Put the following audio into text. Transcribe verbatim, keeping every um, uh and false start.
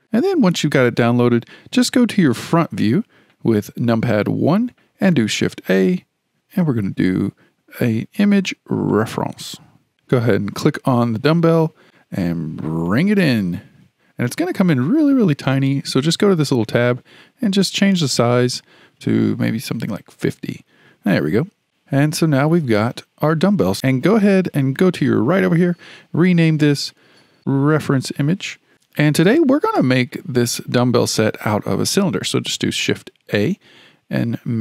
And then once you've got it downloaded, just go to your front view with numpad one and do Shift A, and we're going to do an image reference. Go ahead and click on the dumbbell and bring it in. And it's going to come in really, really tiny. So just go to this little tab and just change the size to maybe something like fifty. There we go. And so now we've got our dumbbells. And go ahead and go to your right over here, rename this reference image. And today we're going to make this dumbbell set out of a cylinder. So just do Shift A and